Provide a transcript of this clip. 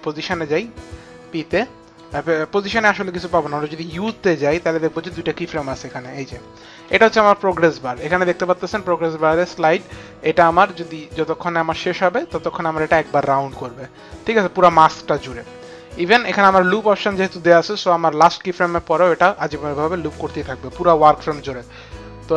পজিশনে যাই পিতে, পজিশনে আসলে কিছু পাবো না। আমরা যদি ইউতে যাই তাহলে দেখবো যে দুইটা কি ফ্রেম আছে এখানে। এই যে এটা হচ্ছে আমার প্রোগ্রেস বার, এখানে দেখতে পাচ্ছেন প্রোগ্রেস বারের স্লাইড। এটা আমার যদি যতক্ষণ আমার শেষ হবে ততক্ষণ আমার এটা একবার রাউন্ড করবে, ঠিক আছে, পুরো মাস্কটা জুড়ে। ইভেন এখানে আমার লুপ অপশন যেহেতু দেওয়া আছে, সো আমার লাস্ট কি ফ্রেমে পরেও এটা আজীবনভাবে লুপ করতেই থাকবে পুরো ওয়ার্ক ফ্রেম জুড়ে। তো